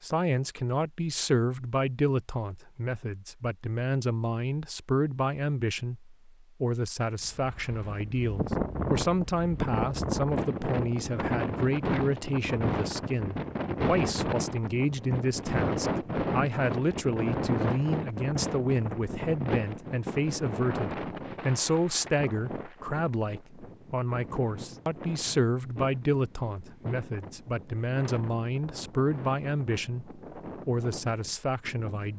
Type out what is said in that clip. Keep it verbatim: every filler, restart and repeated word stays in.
Science cannot be served by dilettante methods, but demands a mind spurred by ambition or the satisfaction of ideals. For some time past some of the ponies have had great irritation of the skin. Twice whilst engaged in this task, I had literally to lean against the wind with head bent and face averted, and so stagger, crab-like, on my course. Not be served by dilettante methods, but demands a mind spurred by ambition or the satisfaction of ideals.